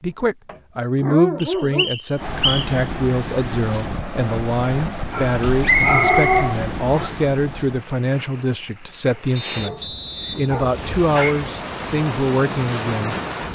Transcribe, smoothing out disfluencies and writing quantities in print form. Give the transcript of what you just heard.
Be quick! I removed the spring and set the contact wheels at 0 and the line, battery, and inspecting men all scattered through the financial district to set the instruments. In about 2 hours, things were working again.